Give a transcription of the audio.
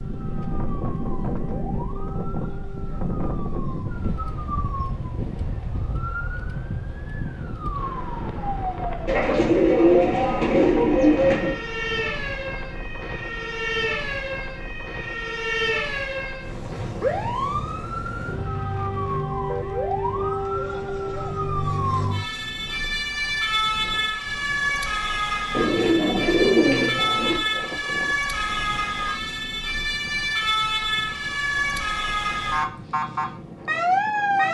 (no speech)